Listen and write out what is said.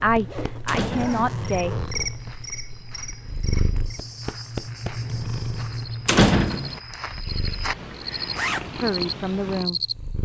I cannot stay. Hurry from the room.